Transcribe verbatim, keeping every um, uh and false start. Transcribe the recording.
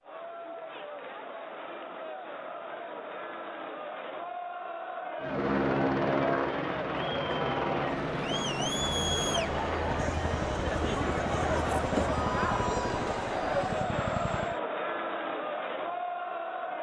(no speech)